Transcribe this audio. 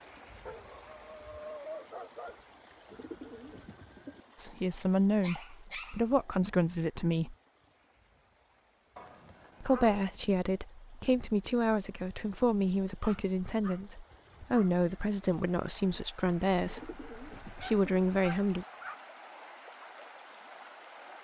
He is some unknown, but of what consequence is it to me? Colbert, she added, came to me 2 hours ago to inform me he was appointed intendant. Oh no, the President would not assume such grand airs. She would ring very humbly.